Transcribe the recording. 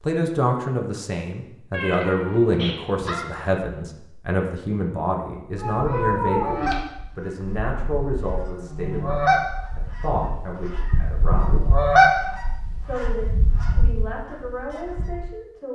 Plato's doctrine of the same and the other ruling the courses of the heavens and of the human body is not a mere vagueness, but is a natural result of the state of mind and thought at which it had arrived. So did we left at the railway station till